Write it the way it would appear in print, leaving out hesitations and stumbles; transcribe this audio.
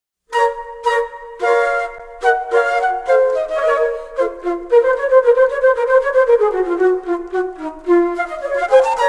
(no speech)